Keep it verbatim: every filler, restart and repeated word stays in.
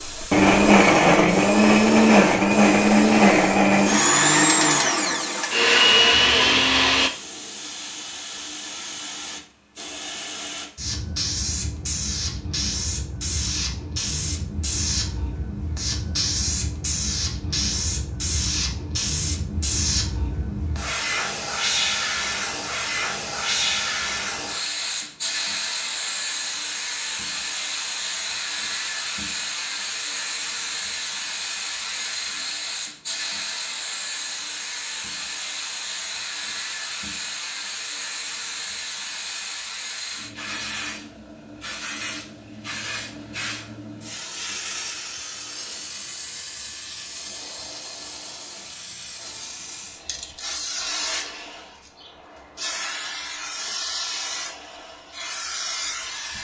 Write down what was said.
(no speech)